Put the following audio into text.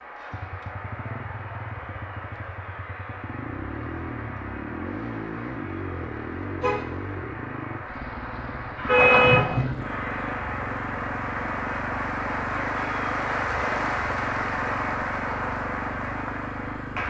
(no speech)